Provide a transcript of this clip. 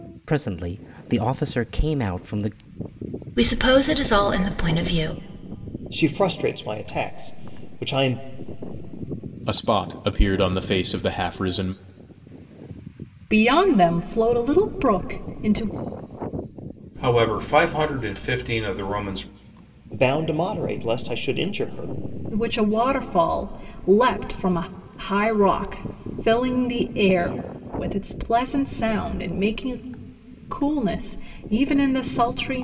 Presently, the officer came out from the... We suppose it is all in the point of view. She frustrates my attacks, which I am... A spot appeared on the face of the half-risen. Beyond them flowed a little brook into... However, 515 of the Romans... bound to moderate, lest I should injure her. In which a waterfall leapt from a high rock, filling the air with its pleasant sound and making coolness even in the sultry